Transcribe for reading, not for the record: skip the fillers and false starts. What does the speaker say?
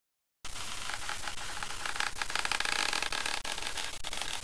(no speech)